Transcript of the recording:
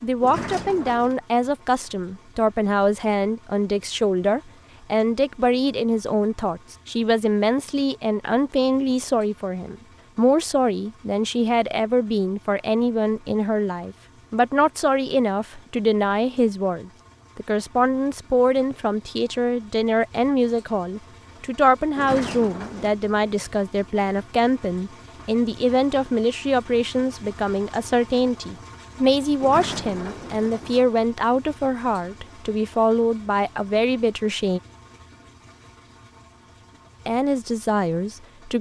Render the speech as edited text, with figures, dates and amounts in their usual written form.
They walked up and down as of custom, Torpenhow's hand on Dick's shoulder, and Dick buried in his own thoughts. She was immensely and unfeignedly sorry for him, more sorry than she had ever been for anyone in her life, but not sorry enough to deny his words. The correspondence poured in from theatre, dinner, and music hall to Torpenhow's room that they might discuss their plan of campaign in the event of military operations becoming a certainty. Maisie watched him, and the fear went out of her heart, to be followed by a very bitter shame and his desires